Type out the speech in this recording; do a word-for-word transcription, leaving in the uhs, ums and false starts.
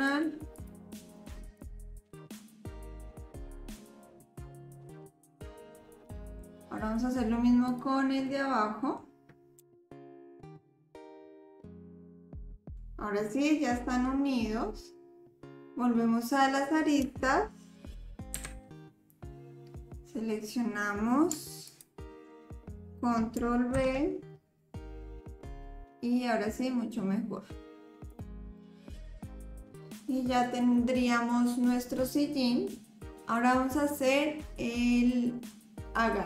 Ahora vamos a hacer lo mismo con el de abajo. Ahora sí, ya están unidos. Volvemos a las aristas. Seleccionamos control B. Y ahora sí, mucho mejor. Y ya tendríamos nuestro sillín. Ahora vamos a hacer el agarre.